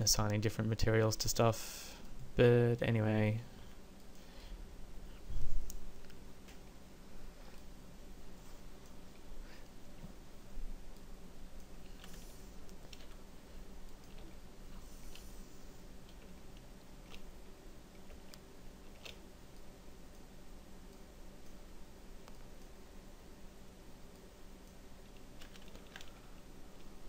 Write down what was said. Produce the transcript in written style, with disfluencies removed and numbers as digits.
assigning different materials to stuff. But anyway,